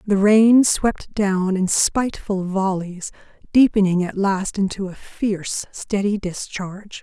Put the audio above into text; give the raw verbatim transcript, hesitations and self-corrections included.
The rain swept down in spiteful volleys, deepening at last into a fierce, steady discharge.